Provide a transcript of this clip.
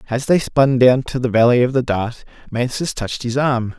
As they spun down to the Valley of the Dart, Mansus touched his arm.